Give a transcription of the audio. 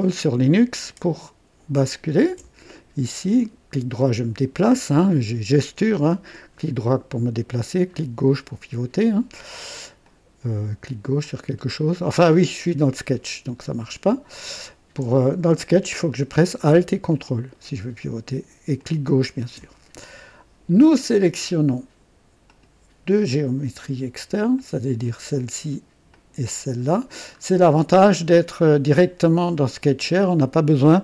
sur Linux pour basculer. Ici, clic droit, je me déplace, j'ai gesture, clic droit pour me déplacer, clic gauche pour pivoter, clic gauche sur quelque chose. Enfin oui, je suis dans le sketch, donc ça ne marche pas. Dans le sketch, il faut que je presse Alt et CTRL si je veux pivoter, et clic gauche bien sûr. Nous sélectionnons deux géométries externes, c'est-à-dire celle-ci et celle-là. C'est l'avantage d'être directement dans Sketcher, on n'a pas besoin